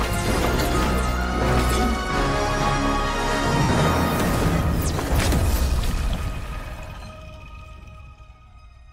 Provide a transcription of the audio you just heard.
(no speech)